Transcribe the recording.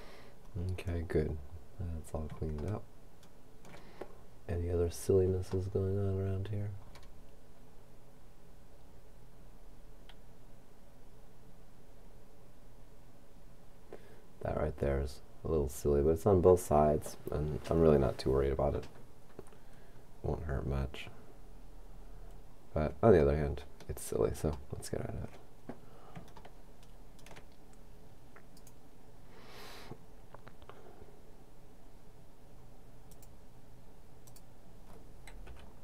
Okay, good. That's all cleaned up. Any other sillinesses going on around here? That right there is a little silly, but it's on both sides, and I'm really not too worried about it. Won't hurt much. But on the other hand, it's silly, so let's get out of it.